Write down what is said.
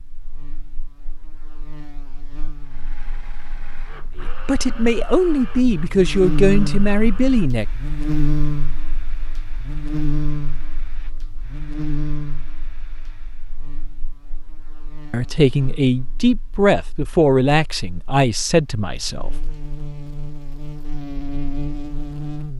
But it may only be because you're going to marry Billy next. Taking a deep breath before relaxing, I said to myself,